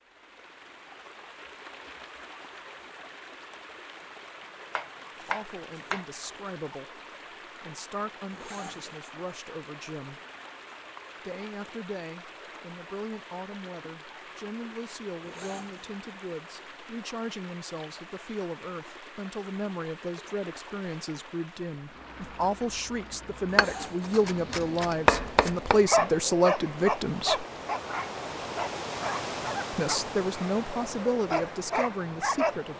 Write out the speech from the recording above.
Awful and indescribable, and stark unconsciousness rushed over Jim. Day after day, in the brilliant autumn weather, Jim and Lucille would roam the tinted woods, recharging themselves with the feel of earth, until the memory of those dread experiences grew dim. With awful shrieks, the fanatics were yielding up their lives in the place of their selected victims. There was no possibility of discovering the secret of